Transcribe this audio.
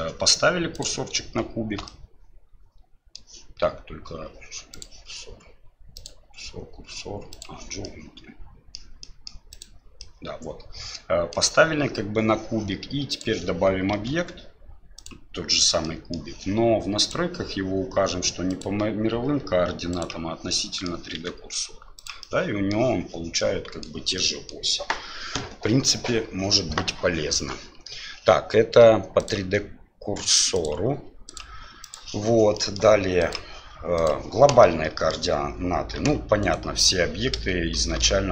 поставили курсорчик на кубик. Так, только курсор. Geometry. Да, вот. Поставили как бы на кубик. И теперь добавим объект. Тот же самый кубик. Но в настройках его укажем, что не по мировым координатам, а относительно 3D курсора. Да, и у него он получает как бы те же оси. В принципе, может быть полезно. Так, это по 3D курсору. Вот, далее глобальные координаты. Ну, понятно, все объекты изначально